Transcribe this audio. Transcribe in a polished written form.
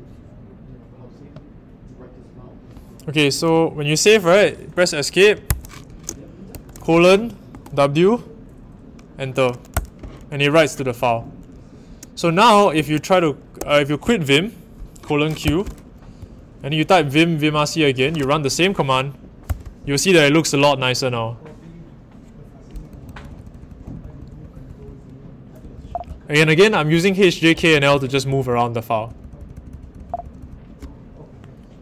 Okay, so when you save, right, press escape, :W, enter, and it writes to the file. So now, if you try to, if you quit Vim, :Q, and you type vimrc again, you run the same command, you'll see that it looks a lot nicer now. And again, I'm using HJKNL to just move around the file.